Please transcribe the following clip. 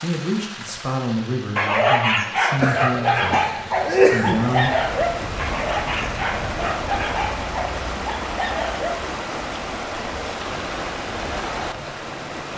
We have reached the spot on the river that I haven't seen here for